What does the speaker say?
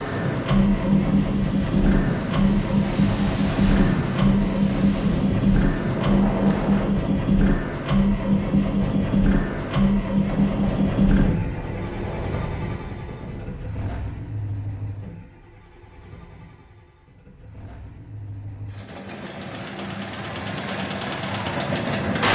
(no speech)